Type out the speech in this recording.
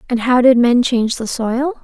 And how did men change the soil?